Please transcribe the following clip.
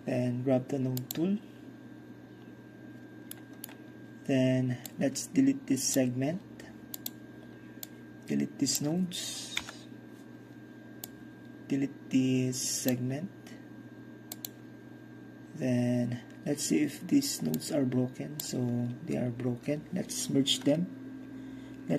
then grab the node tool, then let's delete this segment, delete these nodes, delete this segment. Then let's see if these nodes are broken. So they are broken. Let's merge them.